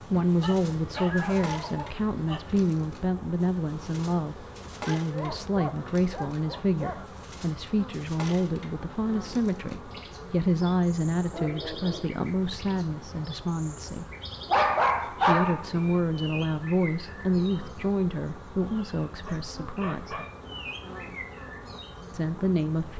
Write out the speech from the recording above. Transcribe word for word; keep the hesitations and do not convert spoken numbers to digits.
One was old, with silver hairs, and a countenance beaming with benevolence and love. The other was slight and graceful in his figure, and his features were molded with the finest symmetry, yet his eyes and attitude expressed the utmost sadness and despondency. She uttered some words in a loud voice, and the youth joined her, who also expressed surprise. "Isn't the name of